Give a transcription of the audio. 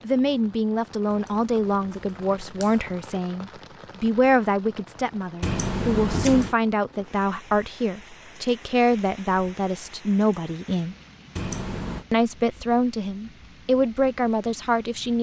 The maiden being left alone all day long, the good dwarfs warned her, saying, "Beware of thy wicked stepmother, who will soon find out that thou art here. Take care that thou lettest nobody in." "A nice bit thrown to him. It would break our mother's heart if she knew